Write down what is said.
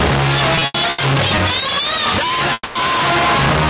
(no speech)